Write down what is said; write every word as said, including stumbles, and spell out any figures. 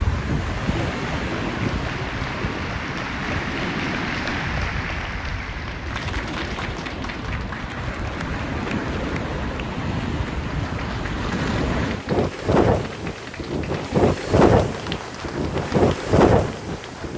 (no speech)